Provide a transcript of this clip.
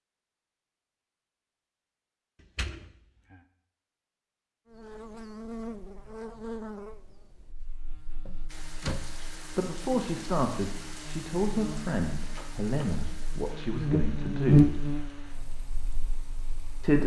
But before she started, she told her friend, Helena, what she was going to do.